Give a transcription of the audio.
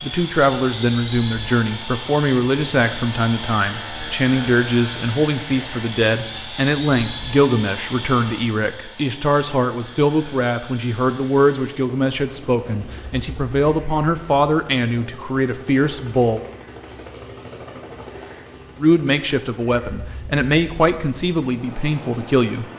The two travelers then resumed their journey, performing religious acts from time to time, chanting dirges and holding feasts for the dead, and at length Gilgamesh returned to Erech. Ishtar's heart was filled with wrath when she heard the words which Gilgamesh had spoken, and she prevailed upon her father Anu to create a fierce bull. Rude makeshift of a weapon, and it may quite conceivably be painful to kill you.